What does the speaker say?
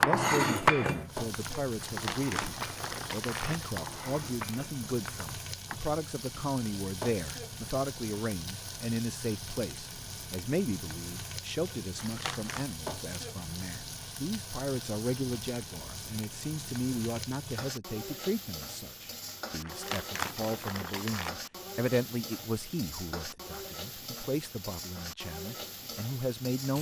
Trustworthy Fig said the pirates had agreed it, although Pencroft augured nothing good from it. The products of the colony were there, methodically arranged, and in a safe place, as may be believed, sheltered as much from animals as from man. These pirates are regular jaguars, and it seems to me we ought not to hesitate to treat them as such. These efforts fall from the balloon. Evidently it was he who wrote the document, who placed the bottle in the channel, and who has made known